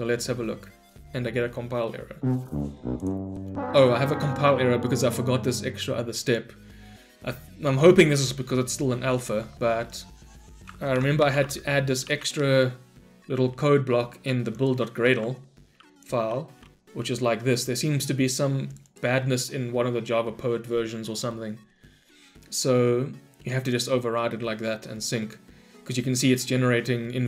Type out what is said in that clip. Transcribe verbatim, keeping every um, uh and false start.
So let's have a look. And I get a compile error. Oh, I have a compile error because I forgot this extra other step. I I'm hoping this is because it's still an alpha, but I remember I had to add this extra little code block in the build.gradle file, which is like this. There seems to be some badness in one of the Java Poet versions or something. So you have to just override it like that and sync, because you can see it's generating in